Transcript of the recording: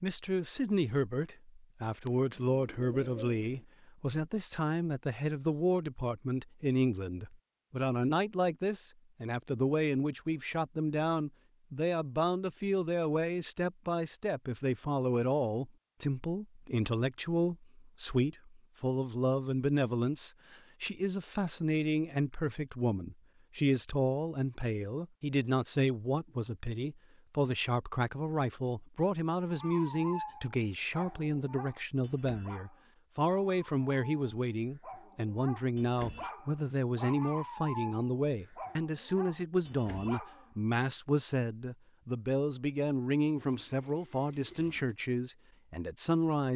Mr. Sidney Herbert, afterwards Lord Herbert of Lea, was at this time at the head of the War Department in England. But on a night like this, and after the way in which we've shot them down, they are bound to feel their way step by step if they follow at all. Simple, intellectual, sweet, full of love and benevolence, she is a fascinating and perfect woman. She is tall and pale. He did not say what was a pity, for the sharp crack of a rifle brought him out of his musings to gaze sharply in the direction of the barrier, far away from where he was waiting, and wondering now whether there was any more fighting on the way. And as soon as it was dawn, Mass was said, the bells began ringing from several far-distant churches, and at sunrise